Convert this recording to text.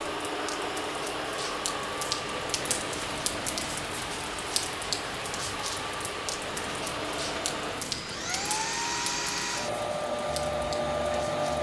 (no speech)